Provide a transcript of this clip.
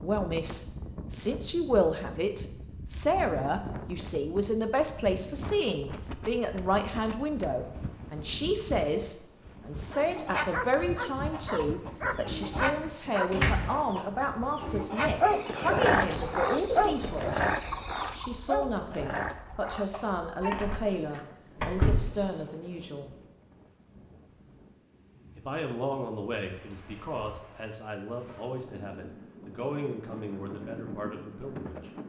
"Well, miss, since you will have it, Sarah, you see, was in the best place for seeing, being at the right hand window, and she says, and said at the very time too, that she saw Miss Hare with her arms about master's neck, hugging him before all the people. She saw nothing but her son, a little paler, a little sterner than usual." If I am long on the way, it is because, as I love always to have it, the going and coming were the better part of the pilgrimage.